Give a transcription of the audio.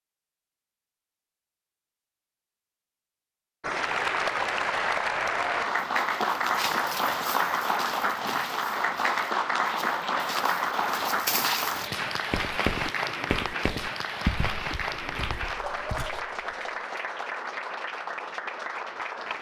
(no speech)